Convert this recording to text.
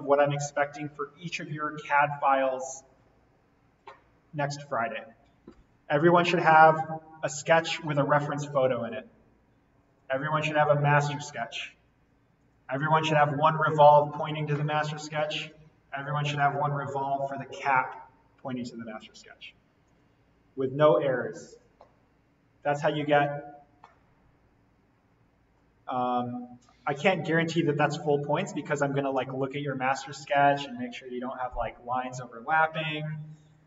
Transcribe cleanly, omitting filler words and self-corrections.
what I'm expecting for each of your CAD files next Friday. Everyone should have a sketch with a reference photo in it. Everyone should have a master sketch. Everyone should have one revolve pointing to the master sketch. Everyone should have one revolve for the cap pointing to the master sketch, with no errors. That's how you get, I can't guarantee that that's full points because I'm gonna like look at your master sketch and make sure you don't have like lines overlapping.